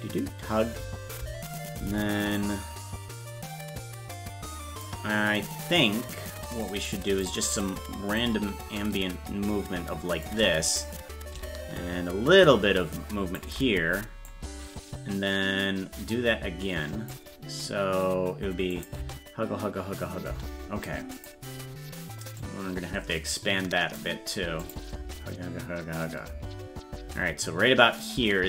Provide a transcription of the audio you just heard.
Tug. And then I think what we should do is just some random ambient movement of like this, and a little bit of movement here, and then do that again. So it would be hugga, hugga, hugga, hugga. Okay. We're gonna have to expand that a bit too. Hugga, hugga, hugga, hugga. Alright, so right about here